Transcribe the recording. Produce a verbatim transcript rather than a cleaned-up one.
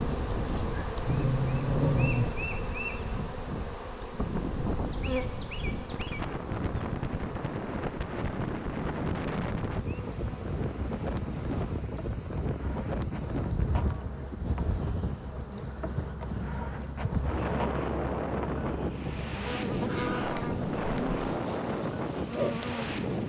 (no speech)